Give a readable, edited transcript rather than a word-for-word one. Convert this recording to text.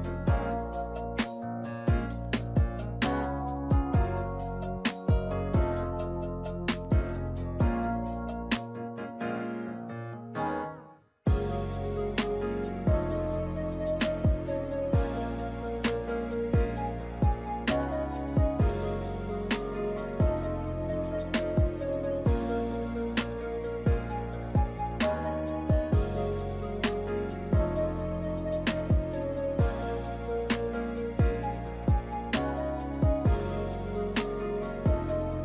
(no speech)